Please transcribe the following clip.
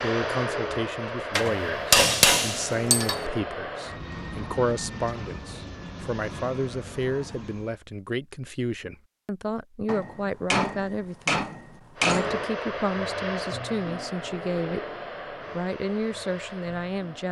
Daily consultations with lawyers, and signing of papers, and correspondence, for my father's affairs had been left in great confusion. I thought you were quite right about everything. I have to keep your promise to Mrs. Toomey since you gave it, right in your assertion that I am just.